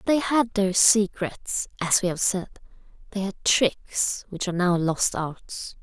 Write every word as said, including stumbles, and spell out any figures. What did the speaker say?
They had their secrets, as we have said. They had tricks, which are now lost arts.